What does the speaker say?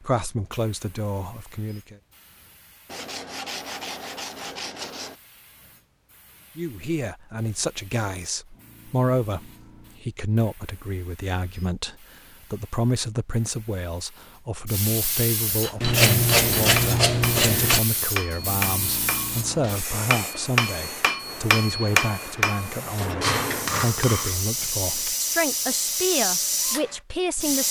Craftsman closed the door of communication. You here, and in such a guise. Moreover, he could not but agree with the argument that the promise of the Prince of Wales offered a more favourable opportunity to Walter bent upon the career of arms, and so, perhaps, someday, to win his way back to rank and honours, than could have been looked for. Strength, a spear, which, piercing the